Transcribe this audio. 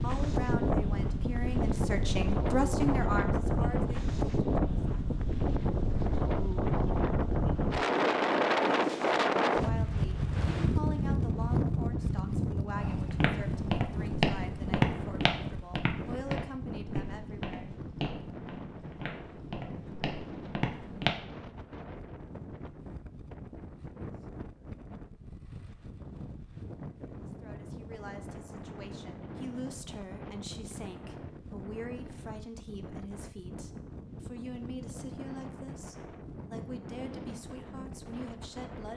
All around they went, peering and searching, thrusting their arms as far as they could. Wildly, even calling out the long corn stalks from the wagon which had served to make 3 times the night before comfortable. Oil accompanied them everywhere. As he realized his situation, he loosed her, and she sank, a wearied, frightened heap at his feet. For you and me to sit here like this? Like we dared to be sweethearts when you have shed blood